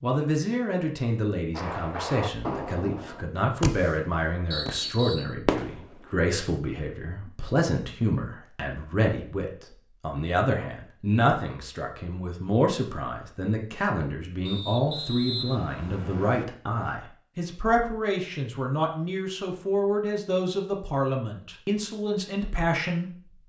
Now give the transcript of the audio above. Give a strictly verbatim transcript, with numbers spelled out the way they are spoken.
While the vizier entertained the ladies in conversation, the Caliph could not forbear admiring their extraordinary beauty, graceful behaviour, pleasant humour, and ready wit. On the other hand, nothing struck him with more surprise than the Calendar's being all three blind of the right eye. His preparations were not near so forward as those of the Parliament. Insolence and passion